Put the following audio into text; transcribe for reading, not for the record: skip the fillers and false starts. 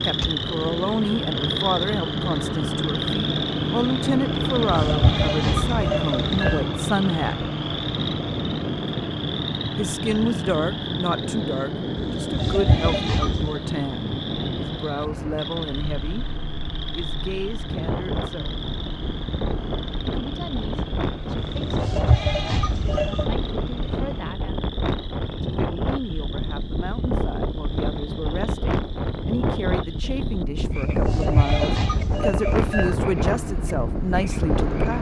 Captain Coroloni and her father helped Constance to her feet, while Lieutenant Ferraro covered a side comb in a white sun hat. His skin was dark, not too dark, just a good, healthy outdoor tan. His brows level and heavy, his gaze candor itself. Can you tell me? Over half the mountainside while the others were resting, and he carried the chafing dish for a couple of miles because it refused to adjust itself nicely to the path.